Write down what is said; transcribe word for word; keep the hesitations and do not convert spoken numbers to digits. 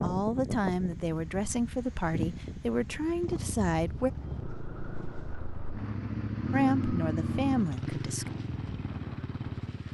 all the time that they were dressing for the party, they were trying to decide where ramp nor the family could discover.